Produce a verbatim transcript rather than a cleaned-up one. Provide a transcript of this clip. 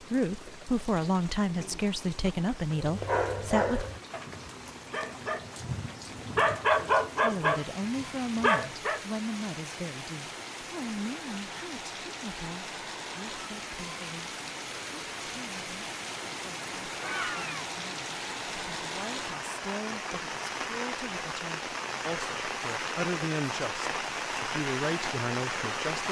Ruth, who for a long time had scarcely taken up a needle, sat with tolerated only for a moment when the mud is very deep. Oh no, how terrible! Ruth said painfully. White and still, but it was cruel to look at her. Also, they are utterly unjust. If you were right in our notion of justice,